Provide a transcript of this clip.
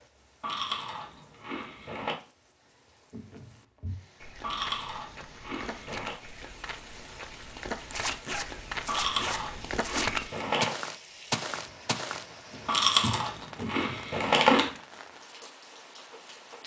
(no speech)